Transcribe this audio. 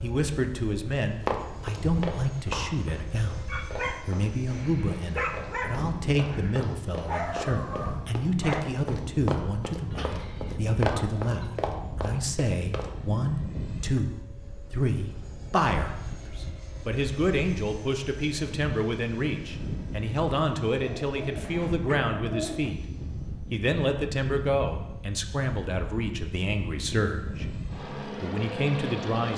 He whispered to his men, "I don't like to shoot at a gown. There may be a lubra in it, but I'll take the middle fellow in the shirt, and you take the other two, one to the right, the other to the left. When I say 1, 2, 3, fire!" But his good angel pushed a piece of timber within reach, and he held on to it until he could feel the ground with his feet. He then let the timber go and scrambled out of reach of the angry surge. But when he came to the dry